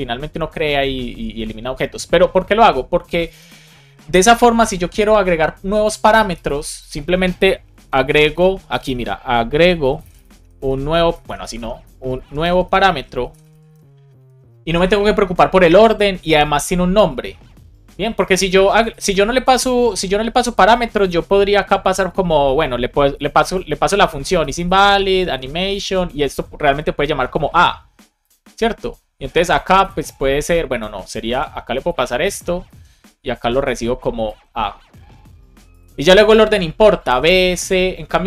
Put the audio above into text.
finalmente uno crea y elimina objetos. Pero ¿por qué lo hago? Porque de esa forma, si yo quiero agregar nuevos parámetros, simplemente agrego, aquí mira, agrego un nuevo, bueno así no, un nuevo parámetro y no me tengo que preocupar por el orden y además tiene un nombre. Bien, porque si yo no le paso parámetros, yo podría acá pasar como, bueno, le paso la función is invalid, animation, y esto realmente puede llamar como A, ¿cierto? Y entonces acá pues puede ser, bueno no, sería, acá le puedo pasar esto y acá lo recibo como A. Y ya luego el orden importa, B, C, en cambio